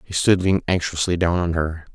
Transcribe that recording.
He stood leaning anxiously down on her.